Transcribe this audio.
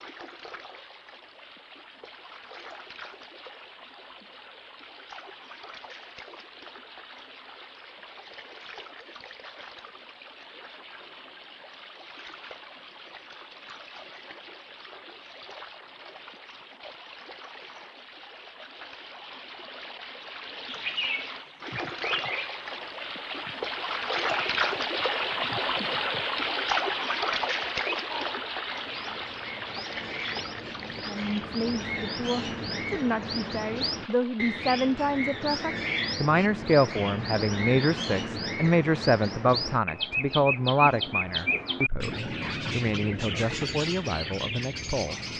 Should not be fairy, though he be 7 times a prefect. The minor scale form having major 6th and major 7th above tonic to be called melodic minor, remaining until just before the arrival of the next pole.